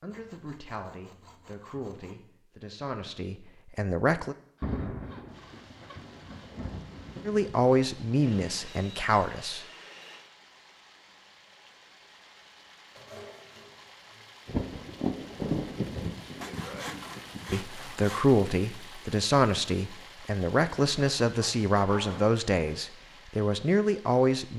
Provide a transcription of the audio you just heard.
Under the brutality, the cruelty, the dishonesty, and the reckless, nearly always meanness and cowardice. The cruelty, the dishonesty, and the recklessness of the sea robbers of those days, there was nearly always